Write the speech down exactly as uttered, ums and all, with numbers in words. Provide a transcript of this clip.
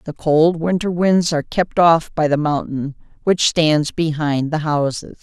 The cold winter winds are kept off by the mountain, which stands behind the houses.